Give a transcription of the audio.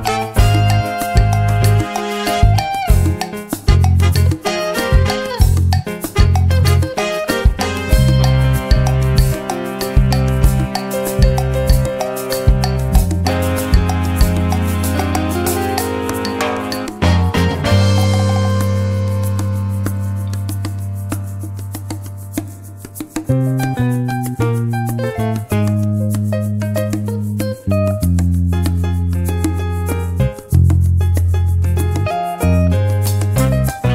(no speech)